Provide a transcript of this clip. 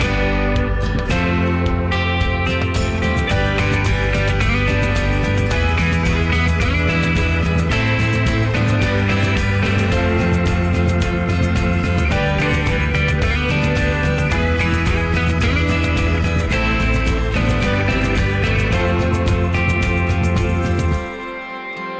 (no speech)